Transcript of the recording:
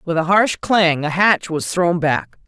With a harsh clang, a hatch was thrown back.